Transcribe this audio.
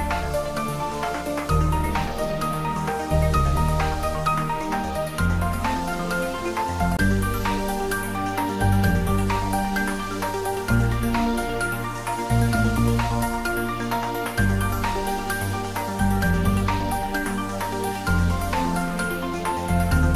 (no speech)